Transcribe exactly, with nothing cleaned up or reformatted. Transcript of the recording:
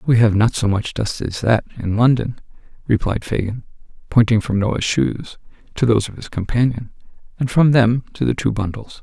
"We have not so much dust as that in London," replied Fagin, pointing from Noah's shoes to those of his companion, and from them to the two bundles.